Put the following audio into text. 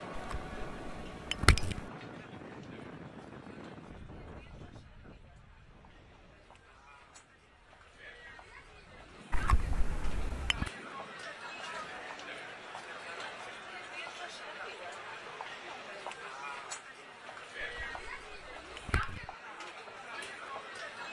(no speech)